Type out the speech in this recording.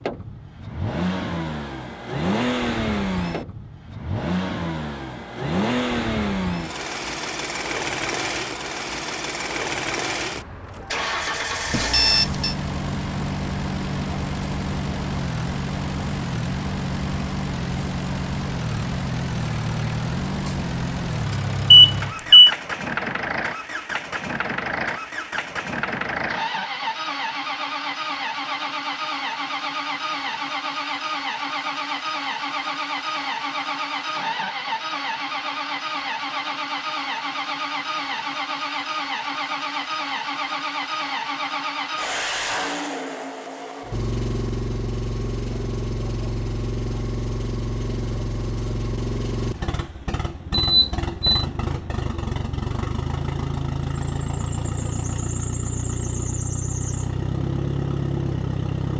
(no speech)